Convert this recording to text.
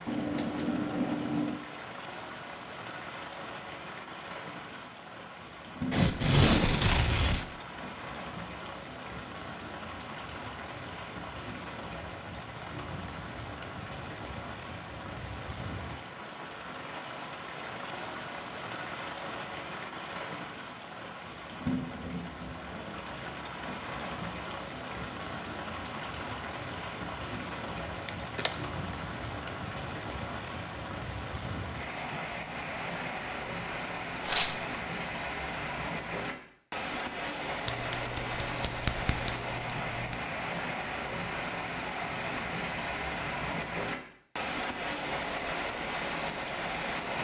(no speech)